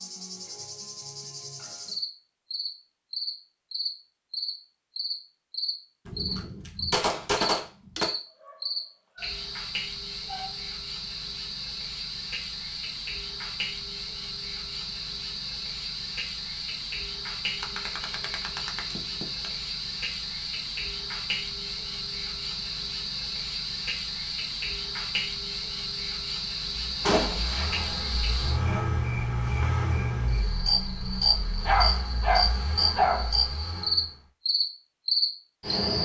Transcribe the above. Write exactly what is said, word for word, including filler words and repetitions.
(no speech)